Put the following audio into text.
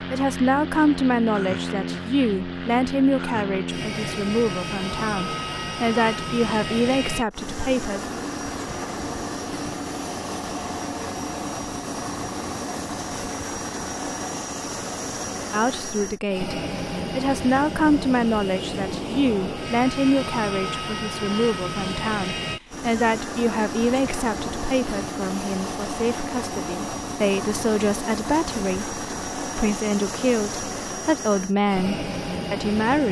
It has now come to my knowledge that you lent him your carriage on his removal from town, and that you have even accepted papers. Out through the gate. It has now come to my knowledge that you lent him your carriage for his removal from town, and that you have even accepted papers from him for safe custody. Say the soldiers at the battery. Prince Andrew killed that old man that he married.